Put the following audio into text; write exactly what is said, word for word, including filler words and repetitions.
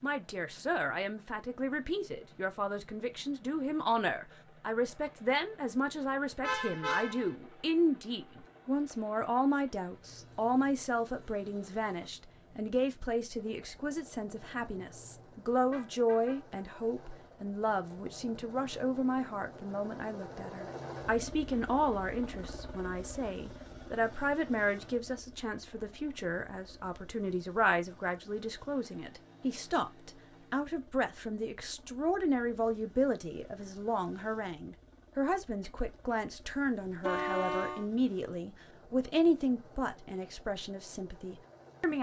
My dear sir, I emphatically repeat it. Your father's convictions do him honor. I respect them as much as I respect him. I do, indeed. Once more all my doubts, all my self-upbraidings vanished, and gave place to the exquisite sense of happiness, the glow of joy and hope and love which seemed to rush over my heart the moment I looked at her. I speak in all our interests when I say that our private marriage gives us a chance for the future, as opportunities arise, of gradually disclosing it. He stopped, out of breath from the extraordinary volubility of his long harangue. Her husband's quick glance turned on her, however, immediately, with anything but an expression of sympathy.